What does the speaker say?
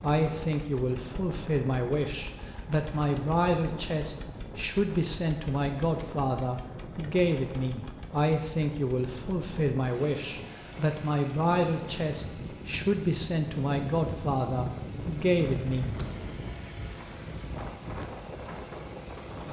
I think you will fulfil my wish that my bridal chest should be sent to my godfather who gave it me. I think you will fulfil my wish that my bridal chest should be sent to my godfather who gave it me.